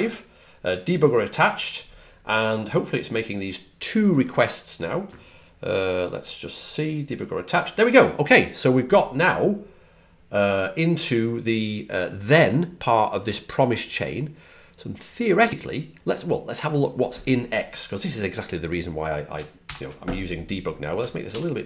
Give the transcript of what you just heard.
debugger attached, and hopefully it's making these 2 requests now. Let's just see, debugger attached. There we go. Okay, so we've got now into the then part of this promise chain. So theoretically, let's have a look what's in X, because this is exactly the reason why I'm using debug now. Let's make this a little bit